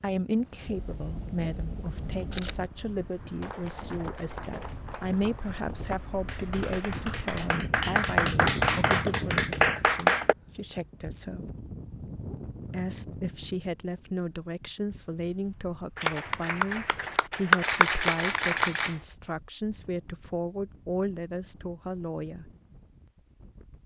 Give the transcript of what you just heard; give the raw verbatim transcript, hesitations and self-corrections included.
I am incapable, madam, of taking such a liberty with you as that. I may perhaps have hoped to be able to tell her I violated of a different reception. She checked herself, asked if she had left no directions relating to her correspondence. He had replied that his instructions were to forward all letters to her lawyer.